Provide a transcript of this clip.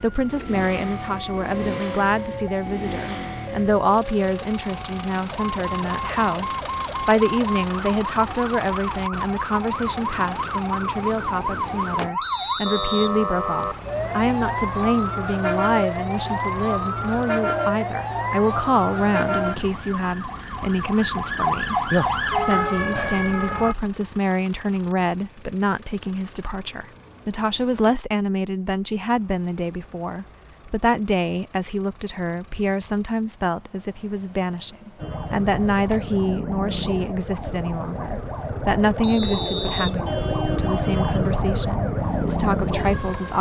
Though Princess Mary and Natásha were evidently glad to see their visitor, and though all Pierre's interest was now centered in that house, by the evening they had talked over everything, and the conversation passed from one trivial topic to another and repeatedly broke off. "I am not to blame for being alive and wishing to live, nor you either. I will call round in case you have any commissions for me," said he, standing before Princess Mary and turning red, but not taking his departure. Natásha was less animated than she had been the day before, but that day, as he looked at her, Pierre sometimes felt as if he was vanishing, and that neither he nor she existed any longer, that nothing existed but happiness, to the same conversation, to talk of trifles as